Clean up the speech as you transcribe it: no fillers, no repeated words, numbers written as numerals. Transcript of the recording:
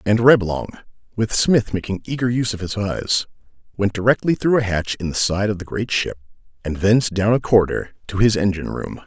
and Reblong, with Smith making eager use of his eyes, went directly through a hatch in the side of the great ship, and thence down a corridor to his engine room.